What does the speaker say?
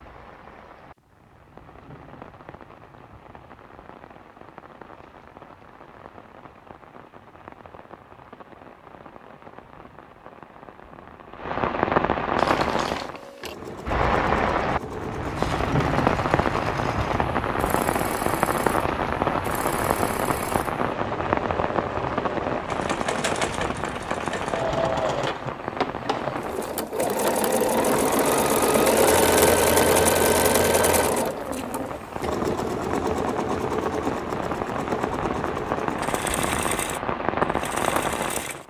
(no speech)